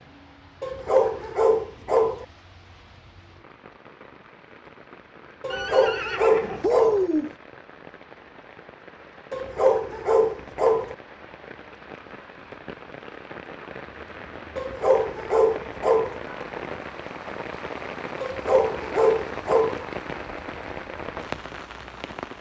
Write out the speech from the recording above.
(no speech)